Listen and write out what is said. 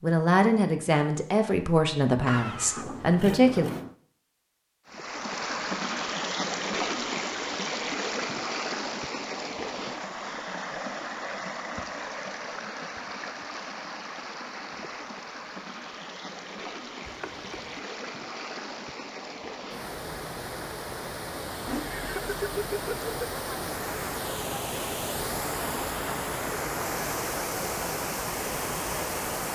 when Aladdin had examined every portion of the palace, and particularly